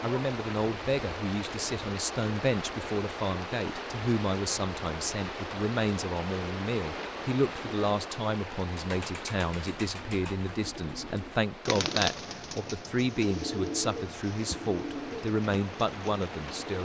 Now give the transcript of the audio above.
I remembered an old beggar who used to sit on a stone bench before the farm gate, to whom I was sometimes sent with the remains of our morning meal. He looked for the last time upon his native town as it disappeared in the distance, and thanked God that, of the 3 beings who had suffered through his fault, there remained but one of them still